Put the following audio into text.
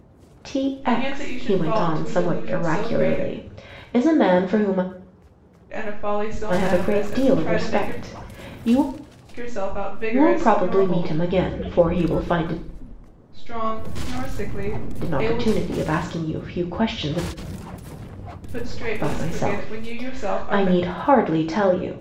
T.X., he went on somewhat oracularly, is a man for whom I have a great deal of respect. You will probably meet him again, for he will find it strong nor sickly, an opportunity of asking you a few questions about myself. I need hardly tell you